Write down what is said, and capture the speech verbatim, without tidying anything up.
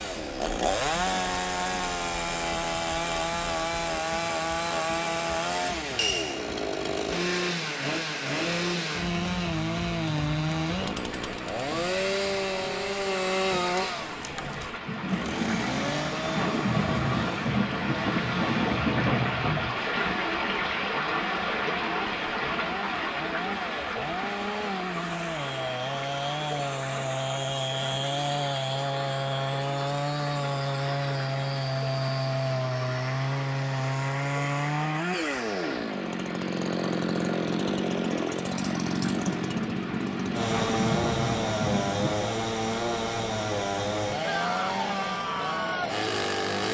(no speech)